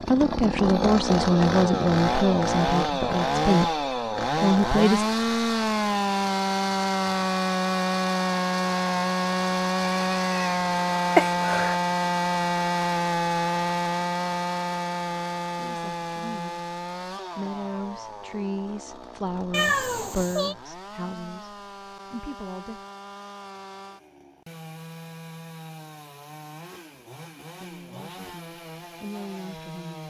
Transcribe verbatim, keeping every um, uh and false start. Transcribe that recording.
I looked after the horses when I wasn't wearing clothes and paid for old spin, while he played his meadows, trees, flowers, birds, houses, and people all day. And long after him,